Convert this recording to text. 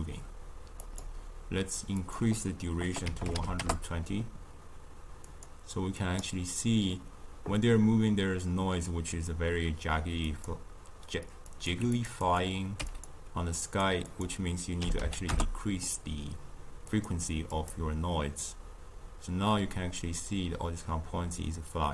Let's increase the duration to 120, so we can actually see when they're moving there is noise, which is a very jiggly flying on the sky, which means you need to actually decrease the frequency of your noise. So now you can actually see that all these kind of points is fly.